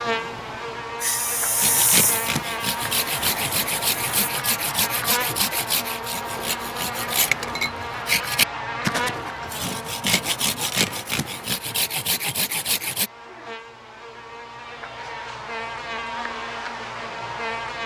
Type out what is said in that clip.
(no speech)